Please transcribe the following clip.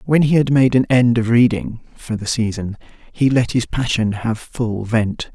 When he had made an end of reading for the season, he let his passion have full vent,